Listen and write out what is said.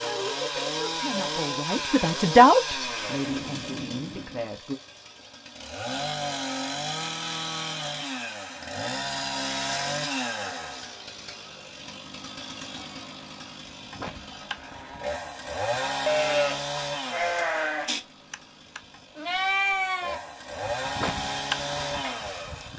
All right, without a doubt, Lady Angeline declared good.